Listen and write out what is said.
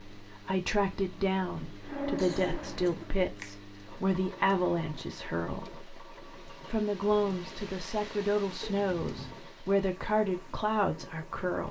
I tracked it down to the death-stilled pits where the avalanches hurl. From the gloams to the sacerdotal snows where the carded clouds are curled.